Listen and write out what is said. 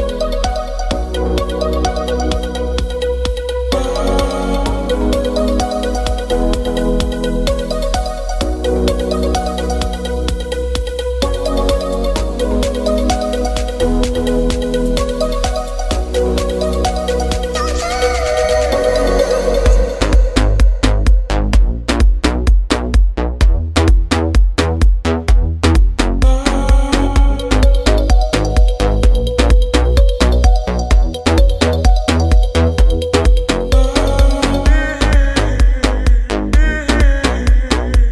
(no speech)